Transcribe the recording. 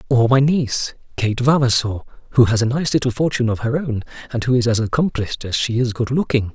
Or my niece, Kate Vavassor, who has a nice little fortune of her own, and who is as accomplished as she is good-looking.